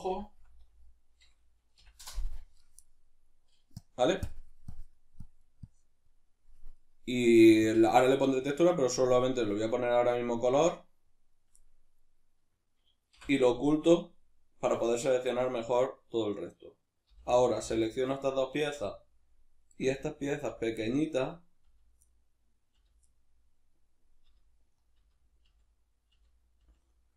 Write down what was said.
¿Vale? Y ahora le pondré textura, pero solamente le voy a poner ahora mismo color. Y lo oculto para poder seleccionar mejor todo el resto. Ahora selecciono estas dos piezas y estas piezas pequeñitas.